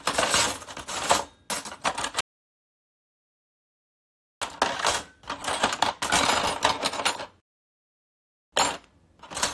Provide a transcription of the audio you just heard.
(no speech)